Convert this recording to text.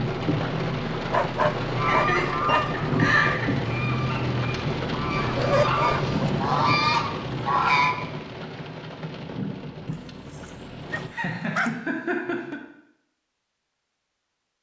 (no speech)